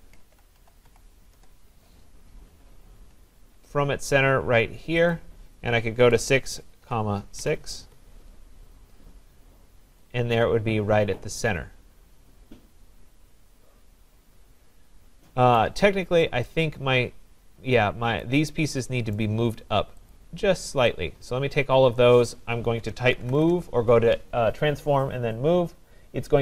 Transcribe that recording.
from its center right here, and I could go to 6, 6, and there it would be right at the center. Technically, I think these pieces need to be moved up just slightly. So let me take all of those. I'm going to type move, or go to transform and then move. It's going